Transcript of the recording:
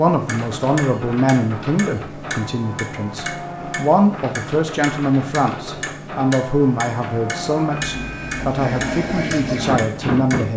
"One of the most honorable men in the kingdom," continued the prince, "one of the first gentlemen of France, and of whom I have heard so much that I have frequently desired to number him.